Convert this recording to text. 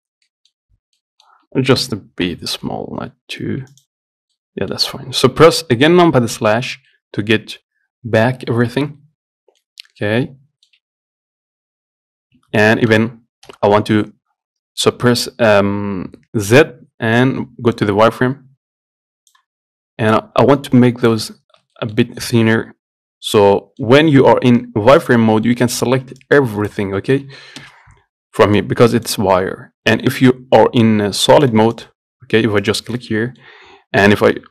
Just a bit small, not too. Yeah, that's fine. So press again numpad/ to get back everything. Okay. And even I want to press Z and go to the wireframe. And I want to make those a bit thinner. So when you are in wireframe mode, you can select everything, okay, from here because it's wire. And if you are in solid mode, okay, if I just click here, and if I